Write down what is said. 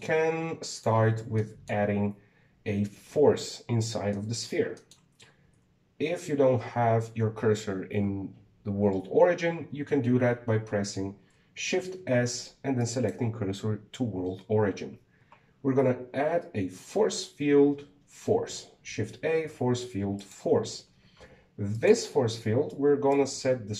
can start with adding a force inside of the sphere. If you don't have your cursor in the world origin, you can do that by pressing Shift S and then selecting cursor to world origin. We're going to add a force field force. Shift A, force field force. This force field, we're going to set the